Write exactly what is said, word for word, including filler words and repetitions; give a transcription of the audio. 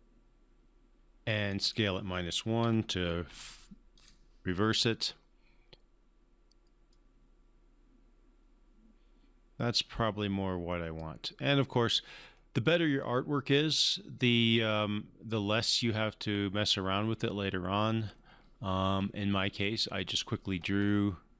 and scale at minus one to f reverse it. That's probably more what I want. And of course, the better your artwork is, the um, the less you have to mess around with it later on. Um, in my case, I just quickly drew